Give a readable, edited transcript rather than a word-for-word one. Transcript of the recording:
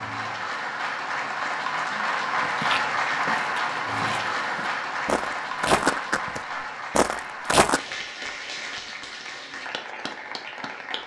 (no speech)